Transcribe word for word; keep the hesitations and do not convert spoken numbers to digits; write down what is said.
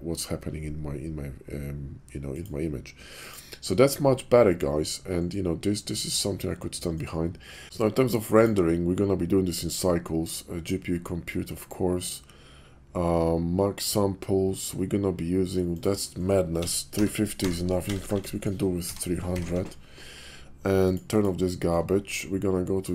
what's happening in my in my um, you know in my image. So that's much better, guys, and you know this this is something I could stand behind. So in terms of rendering, we're gonna be doing this in cycles. Uh, G P U compute, of course. Uh, max samples we're gonna be using, that's madness. three fifty is enough. In fact, we can do with three hundred. And turn off this garbage. We're gonna go to